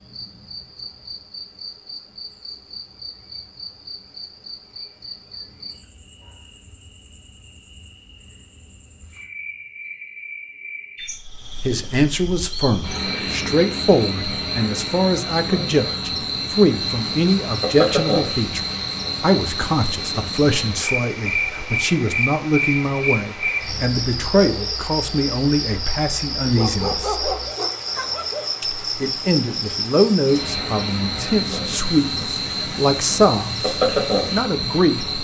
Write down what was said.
His answer was firm, straightforward, and as far as I could judge, free from any objectionable feature. I was conscious of flushing slightly, but she was not looking my way, and the betrayal cost me only a passing uneasiness. It ended with low notes of an intense sweetness, like sobs, not of grief,